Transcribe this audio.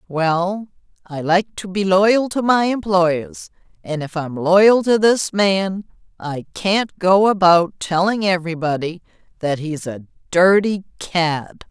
Well, I like to be loyal to my employers, and if I'm loyal to this man, I can't go about telling everybody that he's a dirty cad.